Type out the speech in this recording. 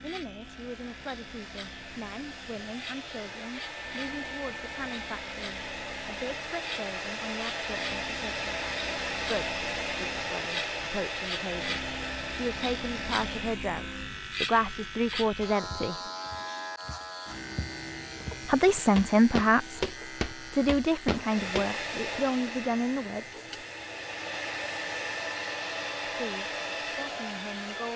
In a minute he was in a flood of people, men, women and children, moving towards the cannon factory. A big brick building on the outskirts of the city. Good, she exclaimed, approaching the table. She was taking part of her drum. The glass was 3/4 empty. Had they sent him, perhaps, to do a different kind of work that could only be done in the woods? Please, watching him in the gold